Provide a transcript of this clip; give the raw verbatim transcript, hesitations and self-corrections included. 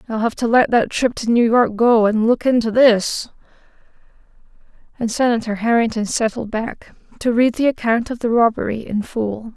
I'll have to let that trip to New York go and look into this." And Senator Harrington settled back to read the account of the robbery in full.